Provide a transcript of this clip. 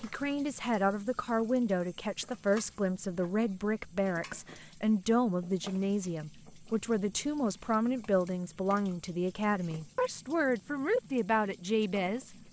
He craned his head out of the car window to catch the first glimpse of the red brick barracks and dome of the gymnasium, which were the two most prominent buildings belonging to the academy. First word from Ruthie about it, Jabez.